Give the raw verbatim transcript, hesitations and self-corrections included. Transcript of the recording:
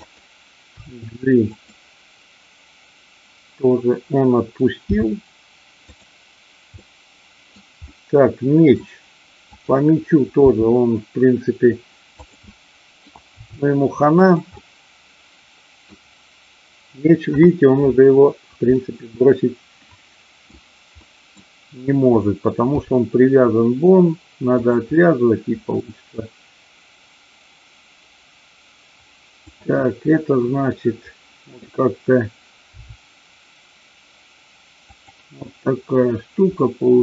G тоже M отпустил. Так, меч. По мечу тоже он, в принципе, ну, ему хана. Меч, видите, он уже его, в принципе, бросить не может, потому что он привязан бон. Надо отвязывать, и получится. Так, это значит вот как-то вот такая штука получится.